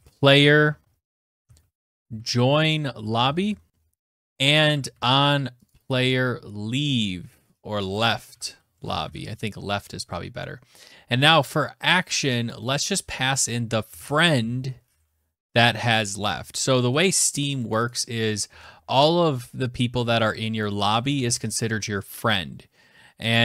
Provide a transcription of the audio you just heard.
player join lobby and on player leave or left lobby. I think left is probably better. And now for action, let's just pass in the friend that has left. So the way Steam works is all of the people that are in your lobby is considered your friend. And